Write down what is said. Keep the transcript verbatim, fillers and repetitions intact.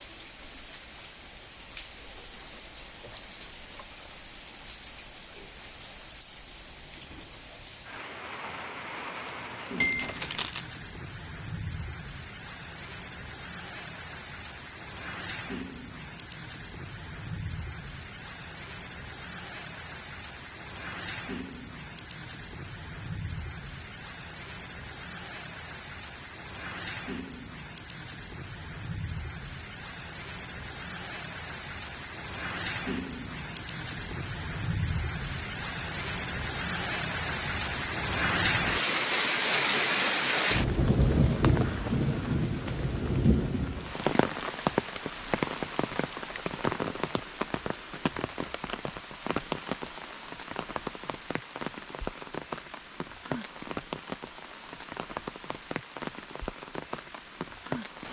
(no speech)